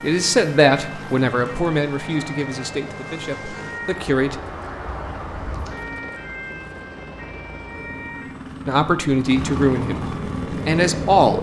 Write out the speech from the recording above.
It is said that, whenever a poor man refused to give his estate to the bishop, the curate an opportunity to ruin him. And as all